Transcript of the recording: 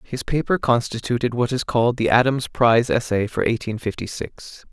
His paper constituted what is called the Adams Prize Essay for 1856.